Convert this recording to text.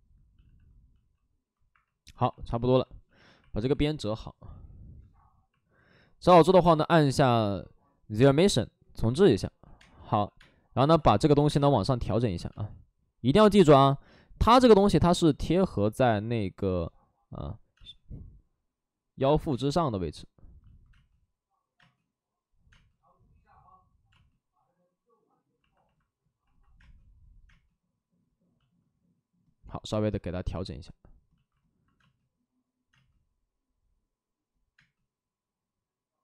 好，差不多了，把这个边折好。折好之后的话呢，按下 Animation 重置一下。好，然后呢，把这个东西呢往上调整一下啊，一定要记住啊，它这个东西它是贴合在那个腰腹之上的位置。好，稍微的给它调整一下。